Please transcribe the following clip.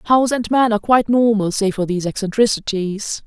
House and man are quite normal save for these eccentricities.